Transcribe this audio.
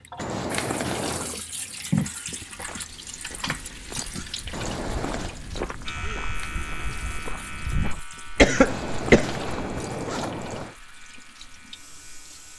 (no speech)